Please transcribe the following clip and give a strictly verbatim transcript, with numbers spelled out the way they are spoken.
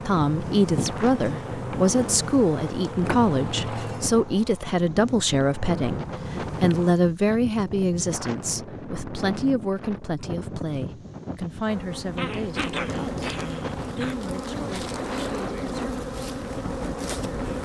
Tom, Edith's brother, was at school at Eton College, so Edith had a double share of petting and led a very happy existence with plenty of work and plenty of play. Confined her several days to her house.